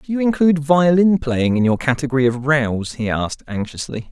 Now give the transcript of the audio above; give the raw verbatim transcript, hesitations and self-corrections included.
"Do you include violin playing in your category of rows?" he asked anxiously.